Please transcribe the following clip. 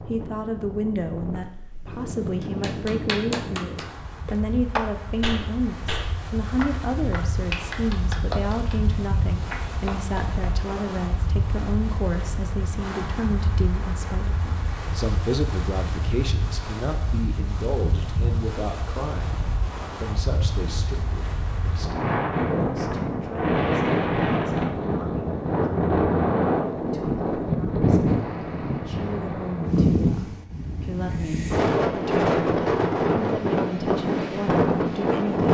He thought of the window and that possibly he might break away from it. And then he thought of feigning illness and 100 other absurd schemes, but they all came to nothing, and he sat there to let events take their own course as they seemed determined to do in spite of him. Some physical gratifications cannot be indulged in without crime. From such they strictly If you love me, let me know intention before I do anything